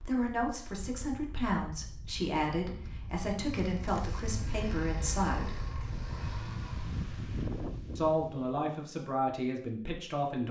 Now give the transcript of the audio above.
"There are notes for 600 pounds, she added, as I took it and felt the crisp paper inside. Resolved on a life of sobriety has been pitched off into